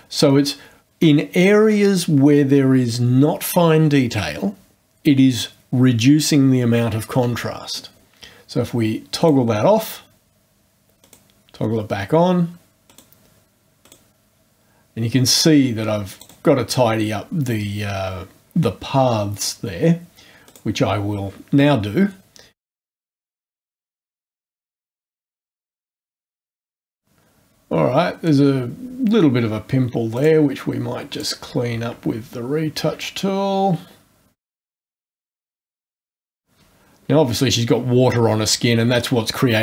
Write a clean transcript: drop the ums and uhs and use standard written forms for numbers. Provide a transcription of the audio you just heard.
So it's in areas where there is not fine detail, it is reducing the amount of contrast. So if we toggle that off, toggle it back on, and you can see that I've got to tidy up the paths there, which I will now do. All right, there's a little bit of a pimple there, which we might just clean up with the retouch tool. Now, obviously she's got water on her skin, and that's what's creating